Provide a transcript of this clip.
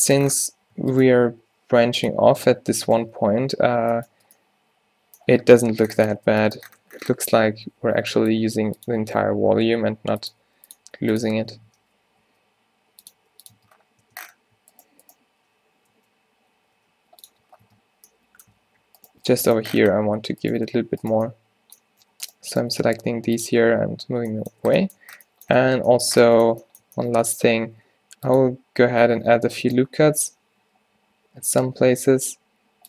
since we are branching off at this one point, it doesn't look that bad. It looks like we're actually using the entire volume and not losing it. Just over here I want to give it a little bit more. So I'm selecting these here and moving them away. And also, one last thing, I will go ahead and add a few loop cuts at some places.